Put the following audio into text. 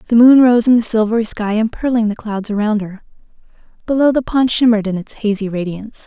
The moon rose in the silvery sky, empearling the clouds around her. Below, the pond shimmered in its hazy radiance.